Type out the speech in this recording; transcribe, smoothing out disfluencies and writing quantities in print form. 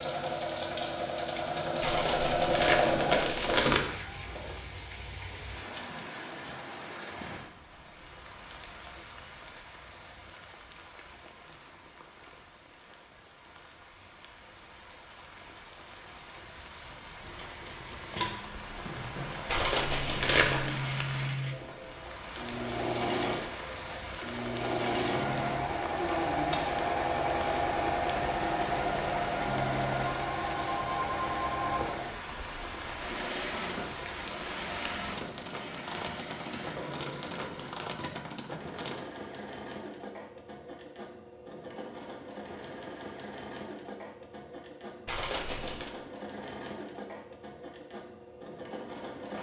(no speech)